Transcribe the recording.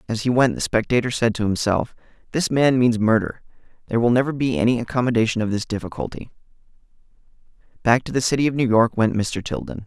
As he went, the spectator said to himself, "This man means murder. There will never be any accommodation of this difficulty." Back to the city of New York went Mr. Tilden.